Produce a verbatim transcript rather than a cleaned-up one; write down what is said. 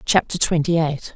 Chapter twenty-eight.